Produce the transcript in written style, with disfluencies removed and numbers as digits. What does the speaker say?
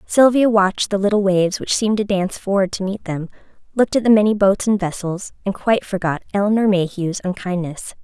Sylvia watched the little waves which seemed to dance forward to meet them, looked at the many boats and vessels, and quite forgot Eleanor Mayhew's unkindness.